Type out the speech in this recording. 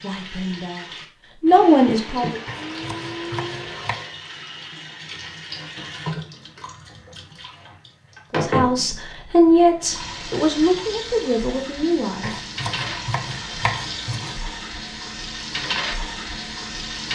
Wiping back. No one is probably... this house, and yet it was looking at the river with a new eye.